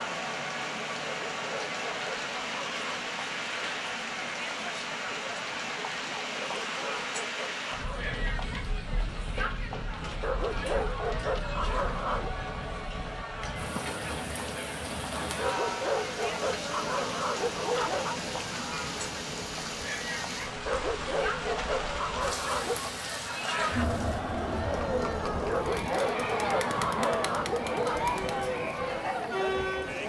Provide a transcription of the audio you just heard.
(no speech)